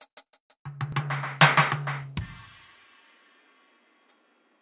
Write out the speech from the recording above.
(no speech)